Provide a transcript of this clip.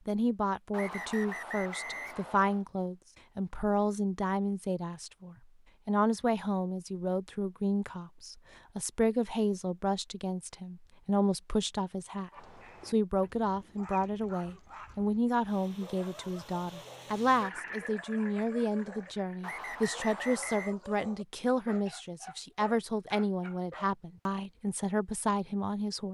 Then he bought for the two first the fine clothes and pearls and diamonds they'd asked for. And on his way home, as he rode through a green copse, a sprig of hazel brushed against him and almost pushed off his hat. So he broke it off and brought it away, and when he got home he gave it to his daughter. At last, as they drew near the end of the journey, this treacherous servant threatened to kill her mistress if she ever told anyone what had happened, died, and set her beside him on his horse.